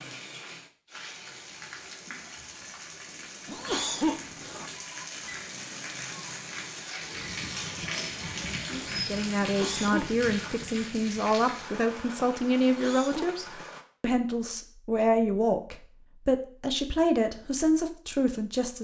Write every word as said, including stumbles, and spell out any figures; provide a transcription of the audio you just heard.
Getting that egg snot here and fixing things all up without consulting any of your relatives? Handles where'er you walk. But as she played it, her sense of truth and justice